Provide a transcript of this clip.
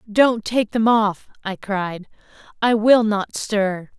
"Don't take them off," I cried. "I will not stir."